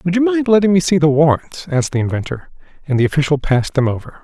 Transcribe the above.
"Would you mind letting me see the warrants?" asked the inventor, and the official passed them over.